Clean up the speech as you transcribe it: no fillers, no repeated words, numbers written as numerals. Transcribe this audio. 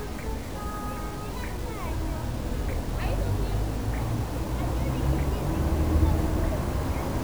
(no speech)